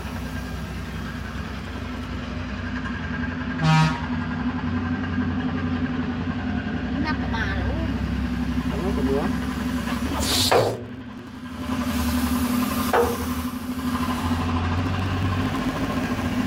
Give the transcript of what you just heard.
(no speech)